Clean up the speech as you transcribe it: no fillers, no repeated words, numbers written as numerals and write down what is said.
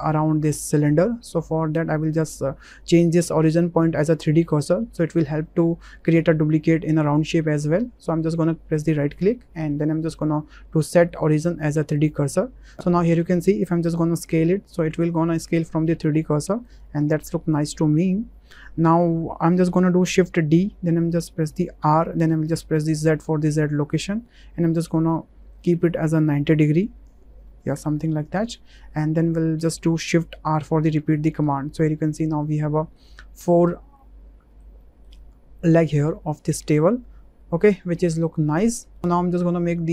around this cylinder. So for that I will just change this origin point as a 3D cursor, so it will help to create a duplicate in a round shape as well. So I'm just gonna press the right click and then I'm just gonna to set origin as a 3D cursor. So now here you can see if I'm just gonna scale it, so it will gonna scale from the 3D cursor, and that's look nice to me. Now I'm just gonna do Shift D, then I'm just press the R, then I will just press the Z for the Z location, and I'm just gonna keep it as a 90 degree, yeah, something like that. And then we'll just do Shift R for the repeat the command. So here you can see now we have a 4 leg here of this table, okay, which is look nice. Now I'm just gonna make the